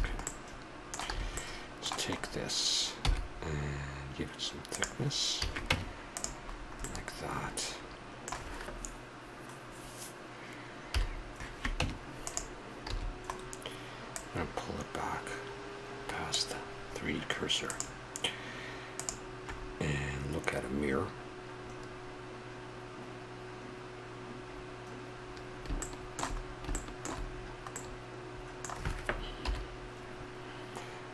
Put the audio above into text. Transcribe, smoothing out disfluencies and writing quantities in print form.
Let's take this and give it some thickness, like that. I'm going to pull it back past the 3D cursor and look at a mirror.